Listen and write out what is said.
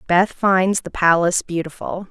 Beth finds the palace beautiful.